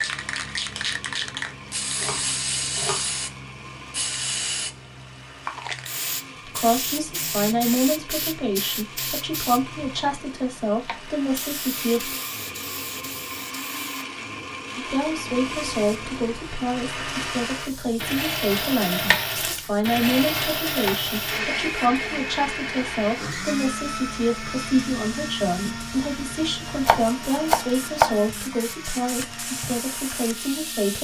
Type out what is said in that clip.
Caused Mrs. Viner a moment's perturbation, but she promptly adjusted herself to the necessity of Darren Swade resolved to go to Paris instead of retracing his way to London. Mrs. Viner a moment's perturbation, but she promptly adjusted herself to the necessity of proceeding on her journey, and her decision confirmed Darren Swade's resolve to go to Paris instead of retracing his way to